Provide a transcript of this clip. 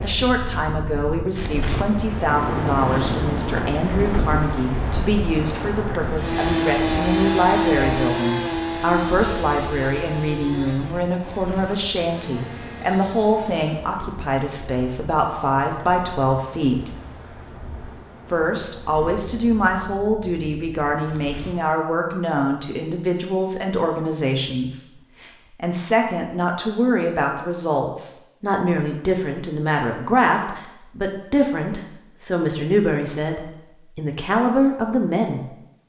A short time ago, we received $20,000 from Mr. Andrew Carnegie to be used for the purpose of erecting a new library building. Our first library and reading room were in a corner of a shanty, and the whole thing occupied a space about 5 by 12 feet. First, always to do my whole duty regarding making our work known to individuals and organizations. And second, not to worry about the results. Not merely different in the matter of graft, but different, so Mr. Newberry said, in the caliber of the men.